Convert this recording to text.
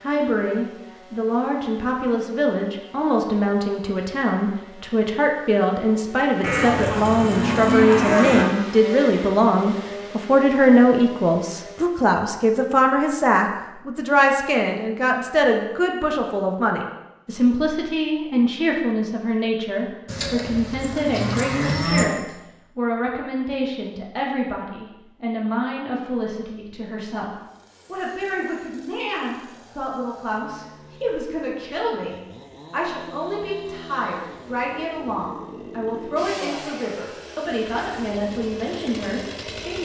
Highbury, the large and populous village, almost amounting to a town, to which Hartfield, in spite of its separate lawn and shrubberies and name, did really belong, afforded her no equals. Klaus gave the farmer his sack with the dry skin and got instead a good bushelful of money. The simplicity and cheerfulness of her nature, her contented and grateful spirit, were a recommendation to everybody and a mine of felicity to herself. What a very wicked man, thought little Klaus. He was going to kill me. I shall only be tired dragging it along. I will throw it into the river. Nobody thought of him until you mentioned her.